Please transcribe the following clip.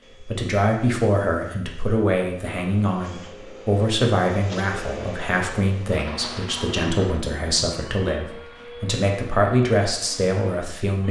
but to drive before her and to put away the hanging-on, over-surviving raffle of half-green things which the gentle winter has suffered to live, and to make the partly dressed stale earth feel new